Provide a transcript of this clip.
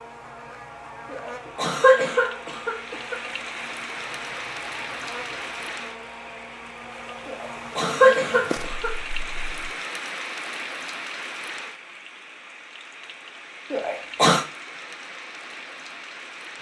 (no speech)